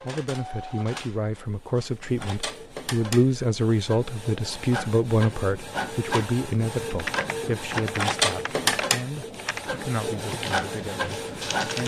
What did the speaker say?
All the benefit he might derive from a course of treatment he would lose as a result of the disputes about Bonaparte, which would be inevitable if she had been stopped. And I cannot resist together.